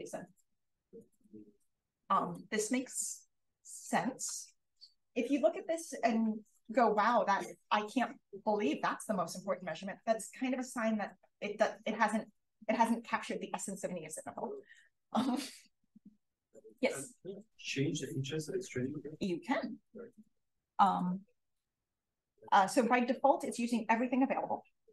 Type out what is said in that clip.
Makes sense. This makes sense. If you look at this and go, wow, that I can't believe that's the most important measurement, that's kind of a sign that it hasn't captured the essence of an eosinophil. Yes. Change the features that it's training. You can. So by default, it's using everything available.